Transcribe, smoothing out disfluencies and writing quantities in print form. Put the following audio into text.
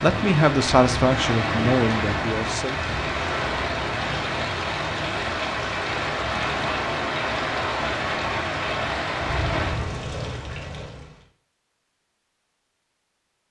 Let me have the satisfaction of knowing that we are safe.